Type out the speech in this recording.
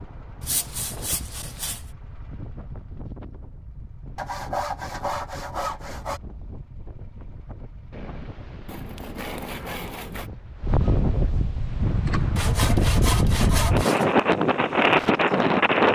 (no speech)